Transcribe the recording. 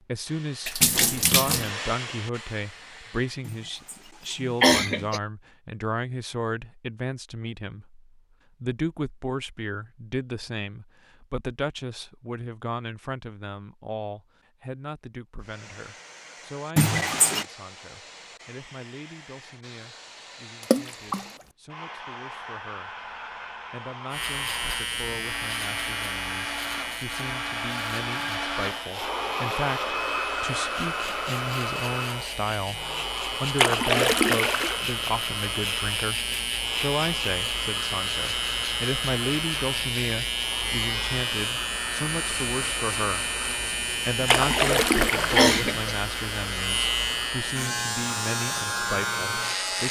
As soon as he saw him, Don Quixote, bracing his shield on his arm and drawing his sword, advanced to meet him. The Duke with boar spear did the same, but the Duchess would have gone in front of them all had not the Duke prevented her. "So I am," said Sancho, "and if my lady Dulcinea is enchanted, so much the worse for her, and I'm not going to keep a quarrel with my master's enemies, who seem to be many and spiteful. In fact, to speak in his own style, under a bad cloak there's often a good drinker. So I say," said Sancho, "and if my lady Dulcinea is enchanted, so much the worse for her, and I'm not going to keep a quarrel with my master's enemies, who seem to be many and spiteful. They